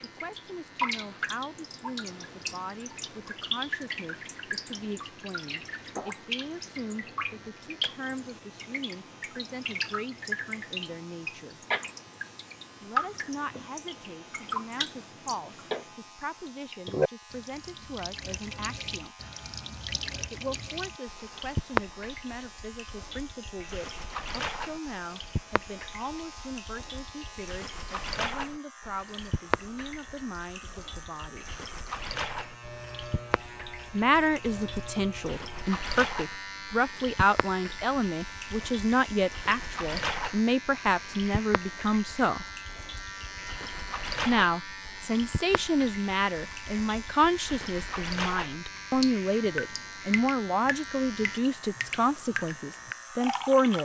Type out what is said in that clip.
The question is to know how this union of the body with the consciousness is to be explained, it being assumed that the two terms of this union present a great difference in their nature. Let us not hesitate to denounce as false this proposition which is presented to us as an axiom. It will force us to question a great metaphysical principle which, up till now, has been almost universally considered as governing the problem of the union of the mind with the body. Matter is the potential, imperfect, roughly outlined element which is not yet actual and may perhaps never become so. Now, sensation is matter and my consciousness is mind. Formulated it and more logically deduced its consequences than Fornwell